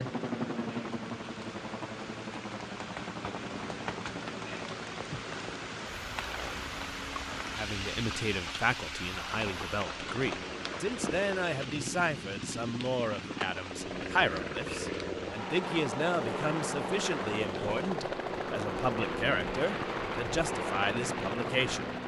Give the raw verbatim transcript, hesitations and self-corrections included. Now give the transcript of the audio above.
Having the imitative faculty in a highly developed degree. Since then, I have deciphered some more of Adam's hieroglyphs, and think he has now become sufficiently important as a public character to justify this publication.